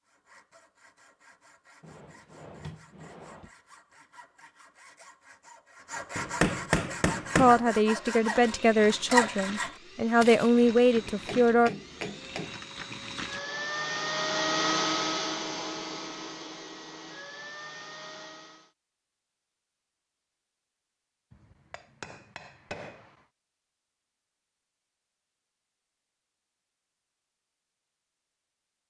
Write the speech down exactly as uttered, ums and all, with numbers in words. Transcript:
Told how they used to go to bed together as children, and how they only waited till Fyodor